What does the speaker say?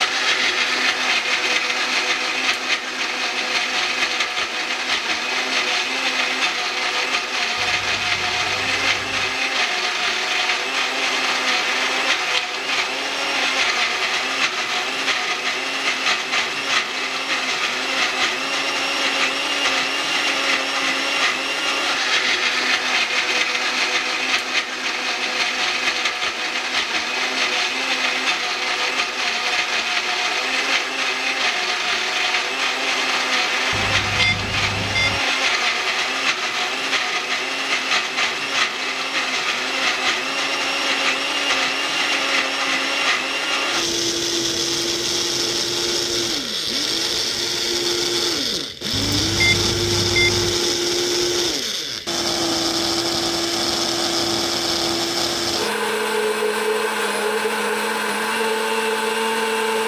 (no speech)